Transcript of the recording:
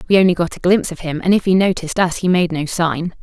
We only got a glimpse of him, and if he noticed us he made no sign.